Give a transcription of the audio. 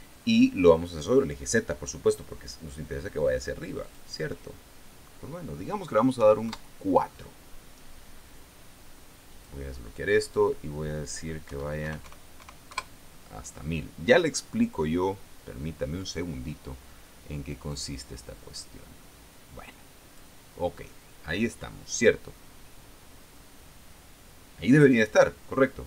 Y lo vamos a hacer sobre el eje Z, por supuesto, porque nos interesa que vaya hacia arriba, ¿cierto? Pues bueno, digamos que le vamos a dar un 4. Voy a desbloquear esto y voy a decir que vaya hasta 1000. Ya le explico yo, permítame un segundito, en qué consiste esta cuestión. Bueno, ok, ahí estamos, ¿cierto? Ahí debería estar, correcto.